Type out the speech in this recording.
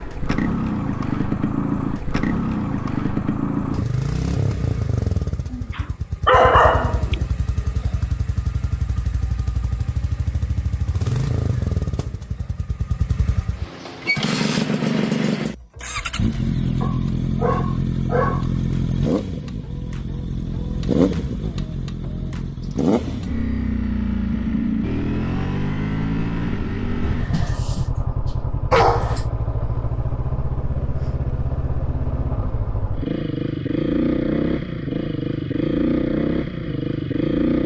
(no speech)